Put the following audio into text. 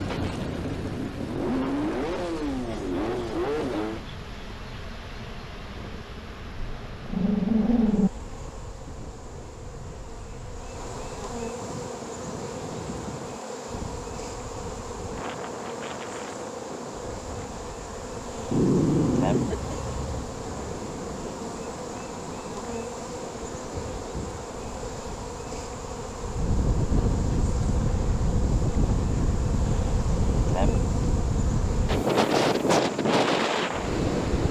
(no speech)